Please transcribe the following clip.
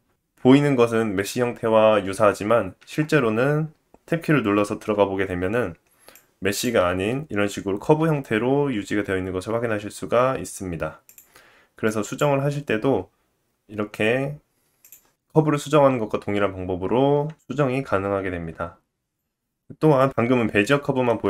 보이는 것은 메시 형태와 유사하지만 실제로는 탭키를 눌러서 들어가 보게 되면은 메시가 아닌 이런 식으로 커브 형태로 유지가 되어 있는 것을 확인하실 수가 있습니다. 그래서 수정을 하실 때도 이렇게 커브를 수정하는 것과 동일한 방법으로 수정이 가능하게 됩니다. 또한 방금은 베지어 커브만